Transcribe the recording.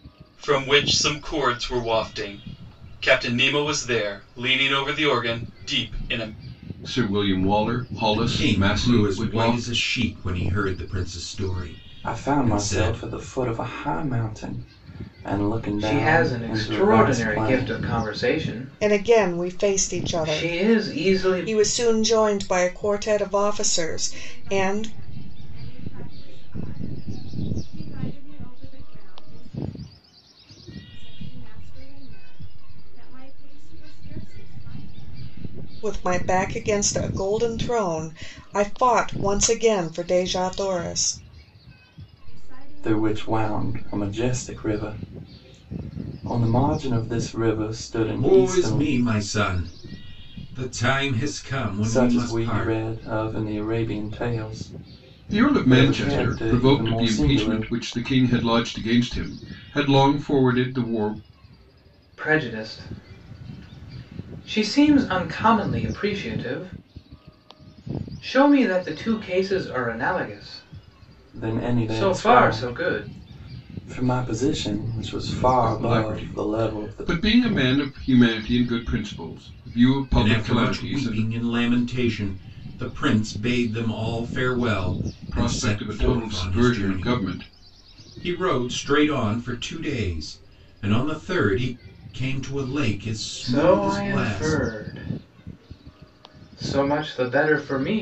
from which some chords were wafting. Captain Nemo was there, leaning over the organ, deep in a... Sir William Waller, Hollis, Massey, was as white as a sheet when he heard the prince's story. I found myself at the foot of a high mountain, and looking down. She has an extraordinary gift of conversation. And again we faced each other. She is easily... He was soon joined by a quartet of officers, and... with my back against a golden throne, I fought once again for Dejah Thoris. Through which wound a majestic river. On the margin of this river stood an eastern... Woe is me, my son. The time has come when such we must part. Such as we read of in the Arabian tales. The Earl of Manchester, provoked at the impeachment which the king had lodged against him, had long forwarded the war... Prejudiced. She seems uncommonly appreciative. Show me that the two cases are analogous. Then any day so far, so good. From my position, which was far above the level of the... But being a man of humanity and good principles, the view of public calamities and lamentation, the prince bade them all farewell. Prospect of a total subversion of government. He rode straight on for 2 days, and on the 3rd he came to a lake as smooth as glass. So I inferred. So much the better for me.